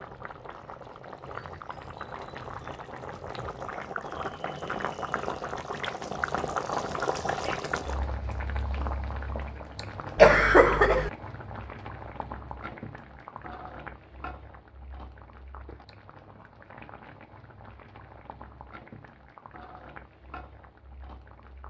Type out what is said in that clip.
(no speech)